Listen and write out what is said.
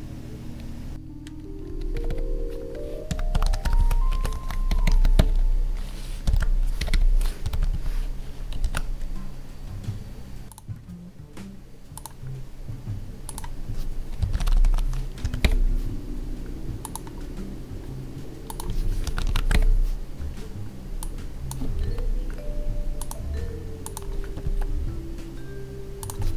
(no speech)